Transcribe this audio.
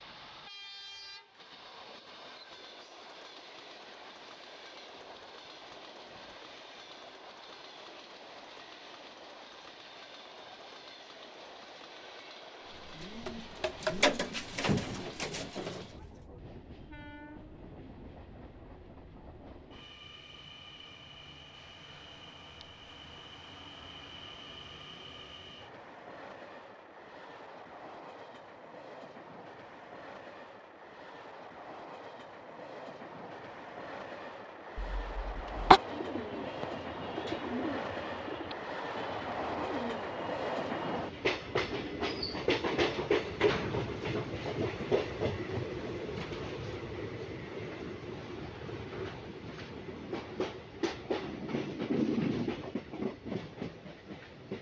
(no speech)